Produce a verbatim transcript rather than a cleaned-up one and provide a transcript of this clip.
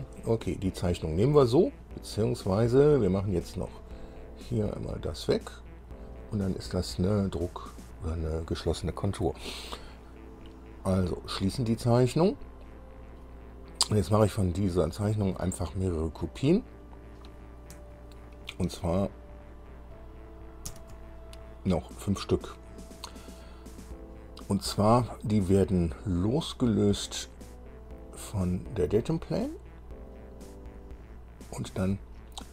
Okay, die Zeichnung nehmen wir so, beziehungsweise wir machen jetzt noch hier einmal das weg und dann ist das eine Druck- oder eine geschlossene Kontur. Also schließen die Zeichnung. Und jetzt mache ich von dieser Zeichnung einfach mehrere Kopien. Und zwar noch fünf Stück. Und zwar, die werden losgelöst von der Datum Plane und dann